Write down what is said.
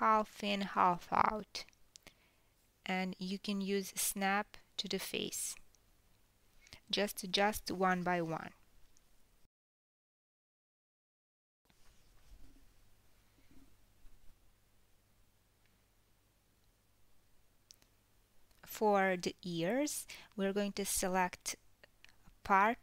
half in, half out. And you can use snap to the face. Just adjust one by one. For the ears, we're going to select a part